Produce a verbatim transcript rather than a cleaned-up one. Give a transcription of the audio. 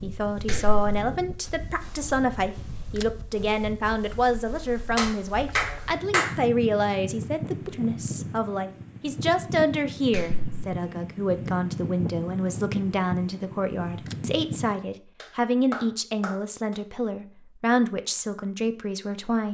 He thought he saw an elephant that practised on a fife. He looked again and found it was a letter from his wife. At length I realised, he said, the bitterness of life. "He's just under here," said Uggug, who had gone to the window and was looking down into the courtyard. It was eight-sided, having in each angle a slender pillar, round which silken draperies were twined.